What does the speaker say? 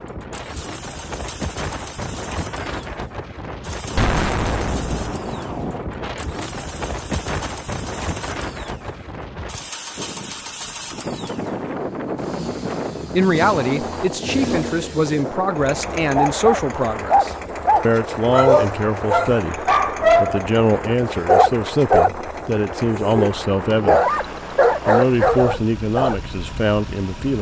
In reality, its chief interest was in progress and in social progress. Merits long and careful study, but the general answer is so simple that it seems almost self-evident. The motive force in economics is found in the feeling